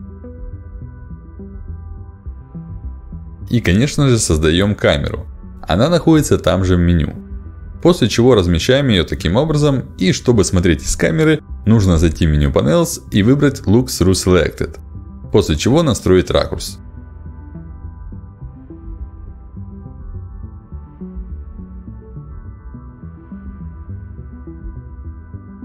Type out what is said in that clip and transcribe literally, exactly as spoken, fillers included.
И, конечно же, создаем камеру. Она находится там же в меню. После чего размещаем ее таким образом. И чтобы смотреть из камеры, нужно зайти в меню Panels и выбрать Look Through Selected. После чего настроить ракурс.